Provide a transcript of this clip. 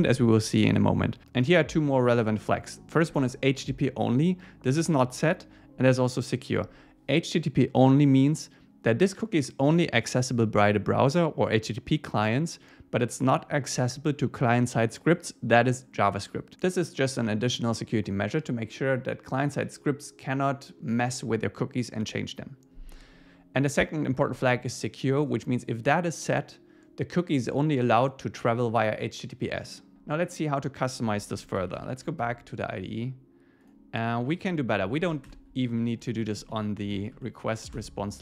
as we will see in a moment. And here are two more relevant flags. First one is HTTP only. This is not set, and there's also secure. HTTP only means that this cookie is only accessible by the browser or HTTP clients, but it's not accessible to client-side scripts, that is JavaScript. This is just an additional security measure to make sure that client-side scripts cannot mess with your cookies and change them. And the second important flag is secure, which means if that is set, the cookie is only allowed to travel via HTTPS. Now let's see how to customize this further. Let's go back to the IDE. We can do better. We don't even need to do this on the request response